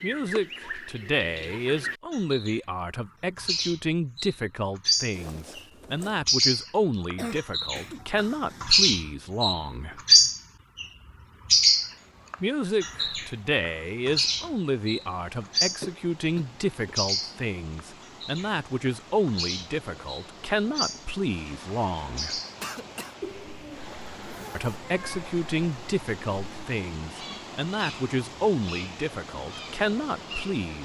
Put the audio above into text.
Music today is only the art of executing difficult things, and that which is only difficult cannot please long. Music today is only the art of executing difficult things, and that which is only difficult cannot please long. Art of executing difficult things, and that which is only difficult cannot please